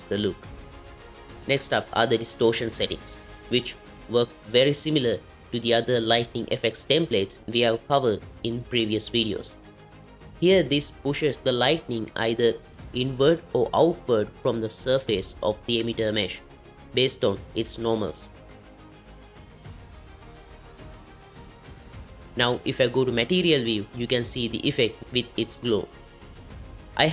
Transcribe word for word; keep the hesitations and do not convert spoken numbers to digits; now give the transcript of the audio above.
the look. Next up are the distortion settings, which work very similar to the other lightning effects templates we have covered in previous videos. Here this pushes the lightning either inward or outward from the surface of the emitter mesh based on its normals. Now if I go to material view, you can see the effect with its glow.